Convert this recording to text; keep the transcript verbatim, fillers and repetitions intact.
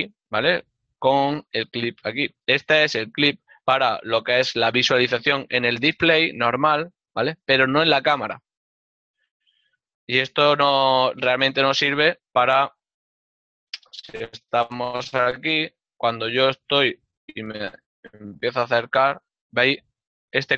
¿vale? Con el clip aquí. Este es el clip para lo que es la visualización en el display normal, ¿vale? Pero no en la cámara. Y esto no realmente no sirve para, si estamos aquí, cuando yo estoy y me empiezo a acercar, ¿veis? Este